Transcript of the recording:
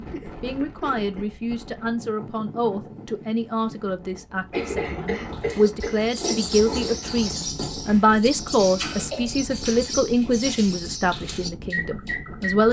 being required refused to answer upon oath to any article of this Act of Settlement, was declared to be guilty of treason, and by this clause a species of political inquisition was established in the kingdom, as well